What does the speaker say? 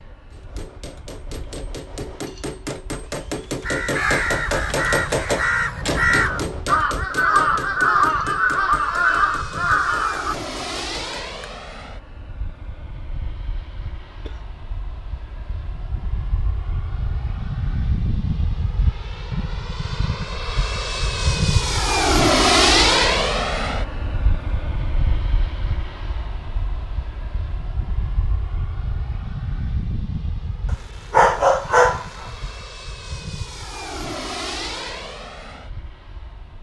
(no speech)